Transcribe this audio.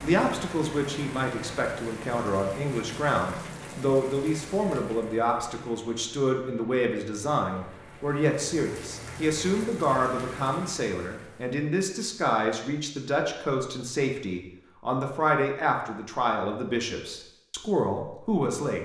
The obstacles which he might expect to encounter on English ground, though the least formidable of the obstacles which stood in the way of his design, were yet serious. He assumed the garb of a common sailor, and in this disguise reached the Dutch coast in safety on the Friday after the trial of the bishops. Squirrel, who was late,